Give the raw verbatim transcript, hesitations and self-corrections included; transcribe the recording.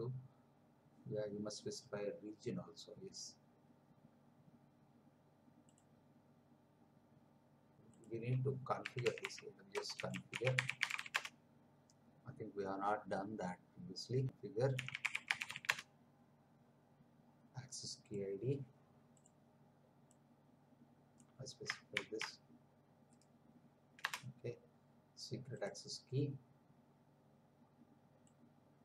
Yeah, you must specify a region also. Yes, we need to configure this here. Just configure. I think we have not done that previously. Configure access key I D. I specify this. Okay, secret access key.